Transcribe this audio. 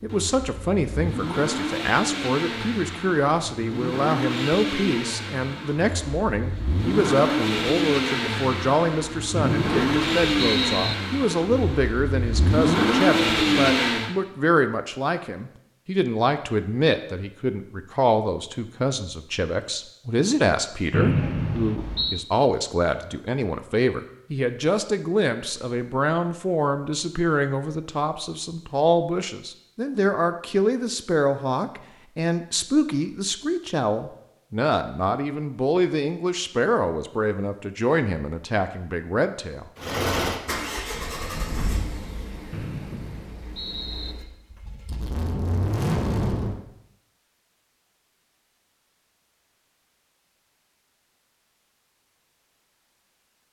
It was such a funny thing for Krusty to ask for that Peter's curiosity would allow him no peace, and the next morning he was up in the Old Orchard before jolly Mr. Sun had taken his bedclothes off. He was a little bigger than his cousin Chevy, but looked very much like him. He didn't like to admit that he couldn't recall those two cousins of Chebec's. "What is it?" asked Peter, who is always glad to do anyone a favor. He had just a glimpse of a brown form disappearing over the tops of some tall bushes. "Then there are Killy the Sparrowhawk and Spooky the Screech Owl." None, not even Bully the English Sparrow, was brave enough to join him in attacking Big Redtail.